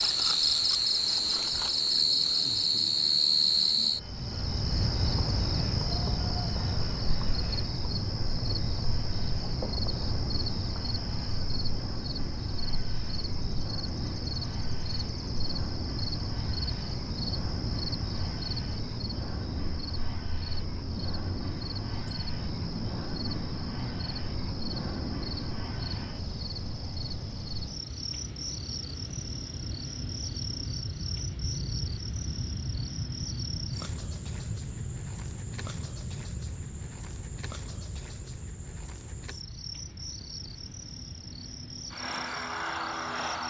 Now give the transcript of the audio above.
(no speech)